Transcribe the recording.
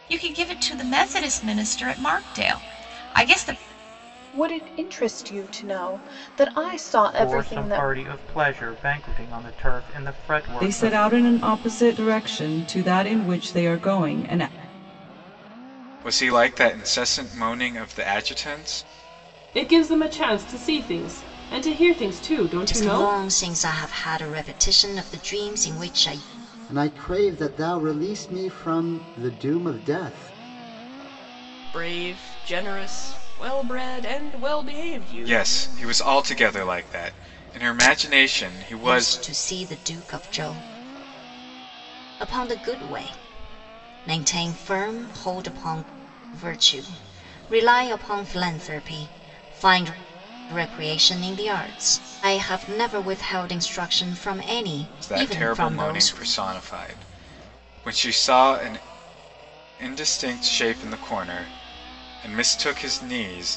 You could give it to the Methodist minister at Markdale. I guess the... Would it interest you to know that I saw everything that... Or some party of pleasure banqueting on the turf in the fretwork... They set out in an opposite direction to that in which they are going, and... Was he like that incessant moaning of the adjutants? It gives them a chance to see things, and to hear things too, don't you know? It is long since I have had a repetition of the dreams in which I... And I crave that thou release me from the doom of death. Brave, generous, well-bred, and well-behaved youth. Yes, he was altogether like that. In her imagination, he was... To see the Duke of Zhou upon the good way. Maintain firm hold upon virtue. Rely upon philanthropy. Find recreation in the arts. I have never withheld instruction from any, that even terrible from moaning those personified. When she saw an indistinct shape in the corner, and mistook his knees,